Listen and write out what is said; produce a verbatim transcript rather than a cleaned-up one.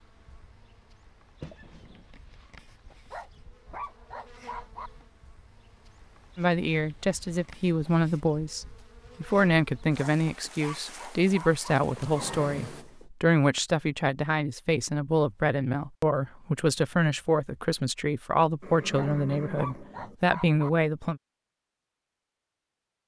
By the ear, just as if he was one of the boys. Before Nan could think of any excuse, Daisy burst out with the whole story, during which Stuffy tried to hide his face in a bowl of bread and milk, or which was to furnish forth a Christmas tree for all the poor children of the neighborhood, that being the way the plump